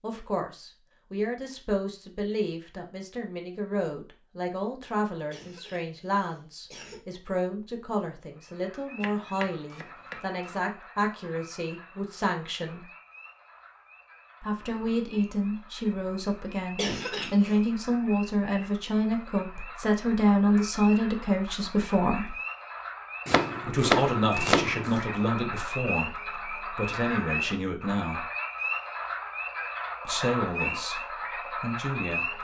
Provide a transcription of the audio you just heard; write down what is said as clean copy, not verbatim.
Of course, we are disposed to believe that Mr. Minnigerode, like all travellers in strange lands, is prone to colour things a little more highly than exact accuracy would sanction. After we had eaten, she rose up again, and drinking some water out of a china cup, set her down on the side of the couch as before. It was odd enough that she should not have learned it before, but at any rate she knew it now. Say all this, and Julia,